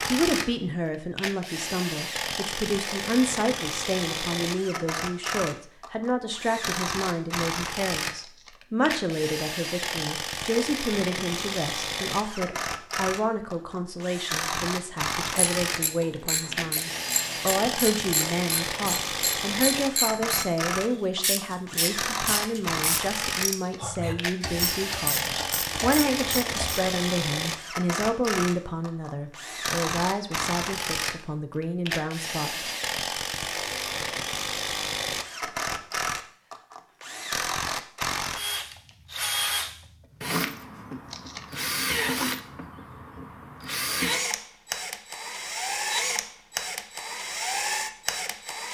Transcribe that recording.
He would have beaten her if an unlucky stumble, which produced an unsightly stain upon the knee of those new shorts, had not distracted his mind and made him careless. Much elated at her victory, Josie permitted him to rest and offered ironical consolation for the mishap which evidently weighed upon his mind. "Oh, I've heard you men talk, and heard your father say they wish they hadn't wasted time and money just that you might say you'd been through college." One handkerchief was spread under him, and his elbow leaned upon another, while his eyes were sadly fixed upon the green and brown spot.